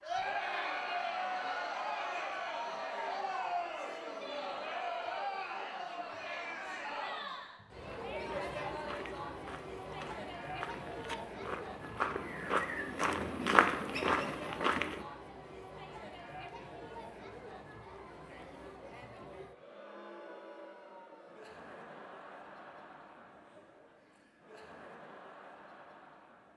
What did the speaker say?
(no speech)